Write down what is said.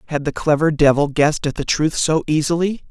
Had the clever devil guessed at the truth so easily?